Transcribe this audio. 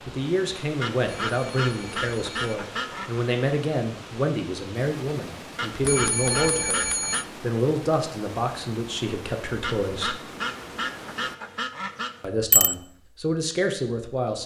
But the years came and went without bringing the careless boy, and when they met again, Wendy was a married woman, and Peter was no more to her than a little dust in the box in which she had kept her toys. By this time, so it is scarcely worthwhile